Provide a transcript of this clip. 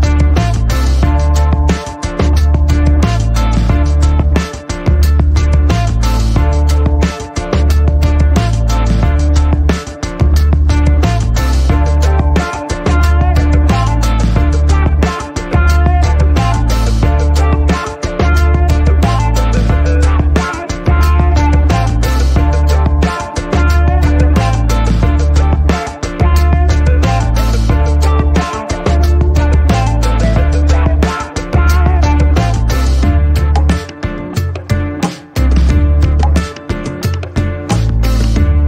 (no speech)